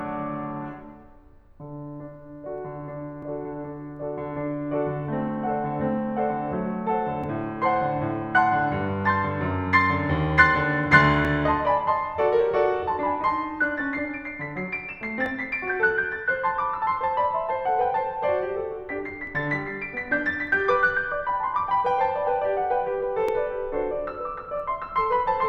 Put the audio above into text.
(no speech)